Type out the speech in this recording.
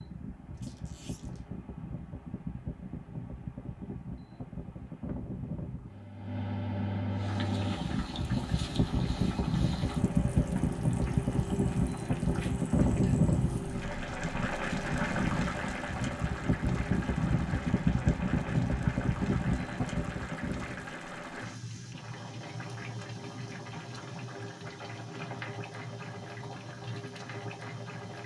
(no speech)